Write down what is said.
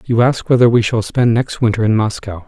You ask whether we shall spend next winter in Moscow.